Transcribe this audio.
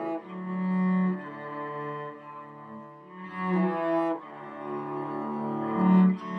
(no speech)